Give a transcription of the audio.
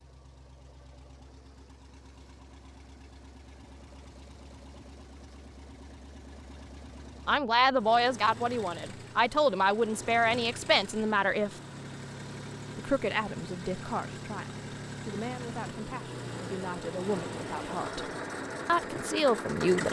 I'm glad the boy has got what he wanted. I told him I wouldn't spare any expense in the matter if... The crooked atoms of Descartes triumphed. To the man without compassion, united a woman without heart. Not conceal from you that